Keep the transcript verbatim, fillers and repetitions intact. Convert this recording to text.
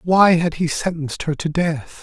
Why had he sentenced her to death?